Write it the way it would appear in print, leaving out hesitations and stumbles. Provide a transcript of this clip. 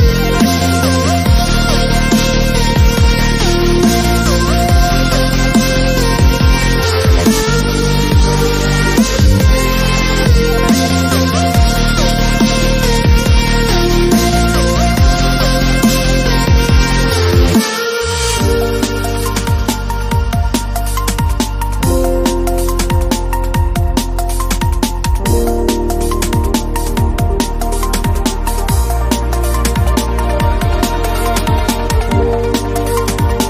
(no speech)